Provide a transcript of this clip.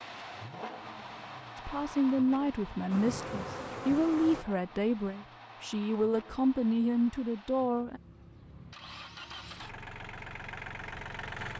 Passing the night with my mistress, he will leave her at daybreak. She will accompany him to the door